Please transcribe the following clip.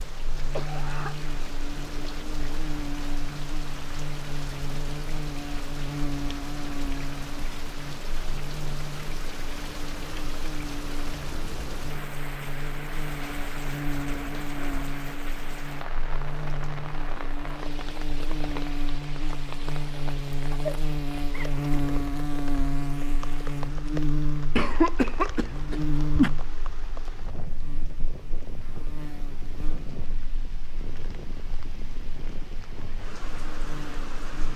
(no speech)